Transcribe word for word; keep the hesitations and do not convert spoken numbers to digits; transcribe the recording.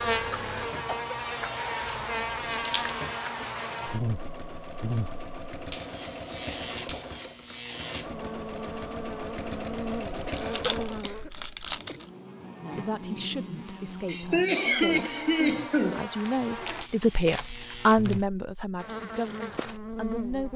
That he shouldn't escape her, or, as you know, disappear, and a member of Her Majesty's government under no